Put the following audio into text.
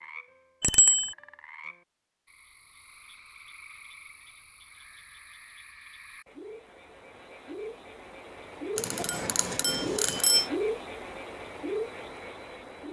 (no speech)